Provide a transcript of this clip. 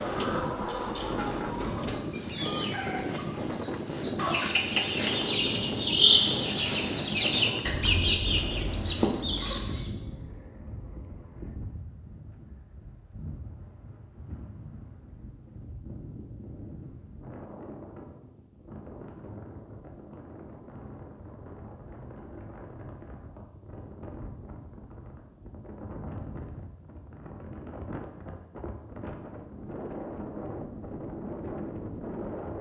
(no speech)